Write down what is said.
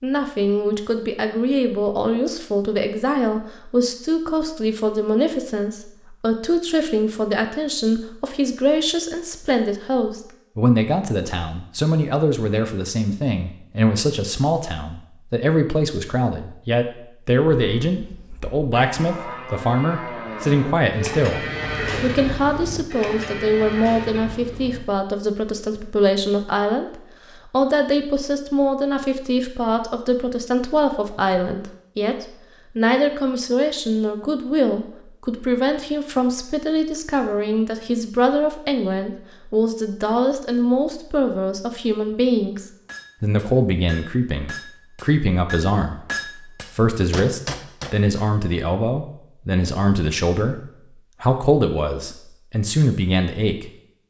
Nothing which could be agreeable or useful to the exile was too costly for the munificence, or too trifling for the attention of his gracious and splendid host. But when they got to the town, so many others were there for the same thing, and it was such a small town, that every place was crowded. Yet there were the agent, the old blacksmith, the farmer, sitting quiet and still. We can hardly suppose that they were more than 1/50th part of the Protestant population of Ireland, or that they possessed more than 1/50th part of the Protestant wealth of Ireland. Yet neither commiseration nor goodwill could prevent him from speedily discovering that his brother of England was the dullest and most perverse of human beings. Then the cold began creeping up his arm. First his wrist, then his arm to the elbow, then his arm to the shoulder. How cold it was, and soon it began to ache.